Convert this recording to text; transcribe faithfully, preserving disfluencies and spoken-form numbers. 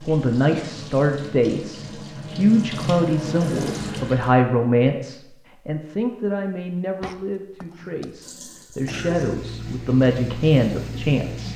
On the night starred days, huge cloudy symbols of a high romance, and think that I may never live to trace their shadows with the magic hand of chance.